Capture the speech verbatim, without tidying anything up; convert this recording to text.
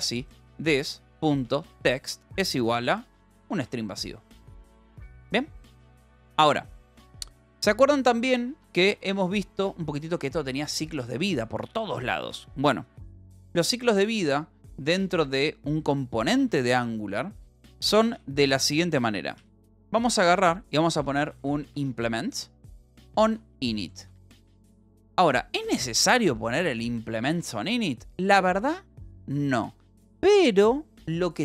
así, this.text es igual a un string vacío. ¿Bien? Ahora, ¿se acuerdan también que hemos visto un poquitito que esto tenía ciclos de vida por todos lados? Bueno, los ciclos de vida dentro de un componente de Angular son de la siguiente manera. Vamos a agarrar y vamos a poner un implement on init. Ahora, ¿es necesario poner el implement on init? La verdad, no. Pero lo que